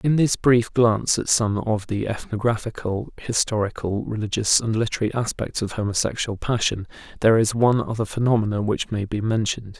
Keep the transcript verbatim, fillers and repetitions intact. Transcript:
In this brief glance at some of the ethnographical, historical, religious and literary aspects of homosexual passion, there is one other phenomenon which may be mentioned.